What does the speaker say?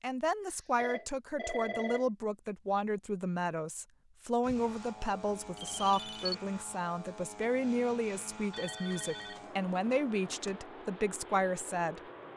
And then the squire took her toward the little brook that wandered through the meadows, flowing over the pebbles with a soft gurgling sound that was very nearly as sweet as music. And when they reached it, the big squire said,